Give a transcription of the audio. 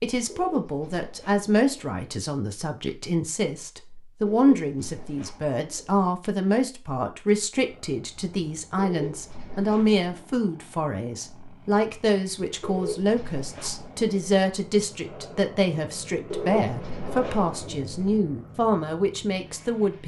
It is probable that, as most writers on the subject insist, the wanderings of these birds are, for the most part, restricted to these islands, and are mere food forays, like those which cause locusts to desert a district that they have stripped bare for pastures new, farmer which makes the woodpecker